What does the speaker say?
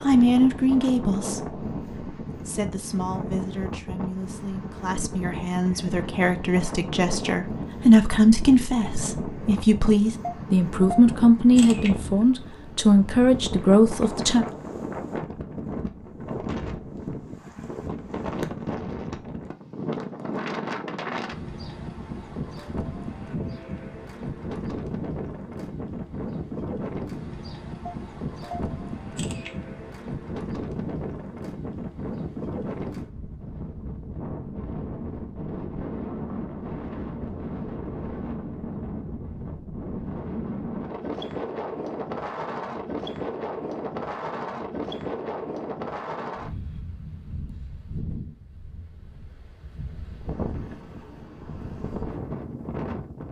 "I'm Anne of Green Gables," said the small visitor tremulously, clasping her hands with her characteristic gesture, "and I've come to confess, if you please." The Improvement Company had been formed to encourage the growth of the town.